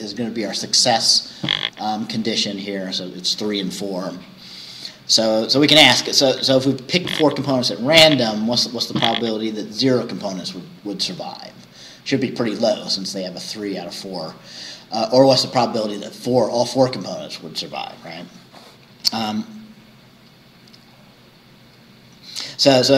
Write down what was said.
is going to be our success condition here. So it's 3 and 4. So we can ask, so if we pick 4 components at random, what's the probability that 0 components would survive? Should be pretty low since they have a 3 out of 4. Or what's the probability that all 4 components would survive, right? So